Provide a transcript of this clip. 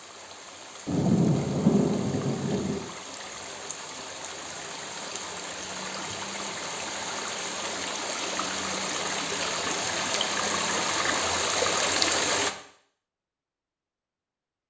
(no speech)